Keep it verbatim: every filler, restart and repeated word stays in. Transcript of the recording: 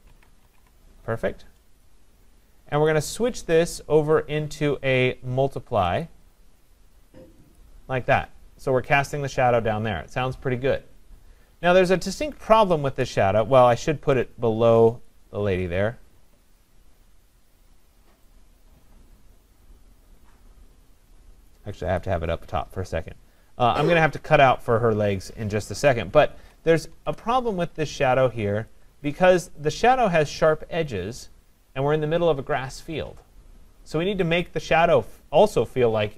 Perfect. And we're going to switch this over into a multiply like that. So we're casting the shadow down there. It sounds pretty good. Now there's a distinct problem with this shadow. Well, I should put it below the lady there. Actually, I have to have it up top for a second. Uh, I'm going to have to cut out for her legs in just a second. But there's a problem with this shadow here because the shadow has sharp edges and we're in the middle of a grass field. So we need to make the shadow also feel like